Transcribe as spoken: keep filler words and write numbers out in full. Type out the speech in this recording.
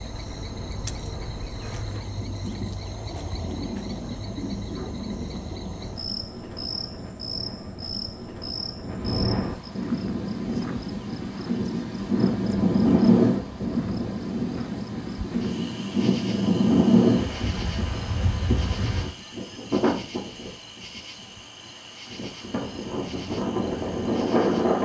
(no speech)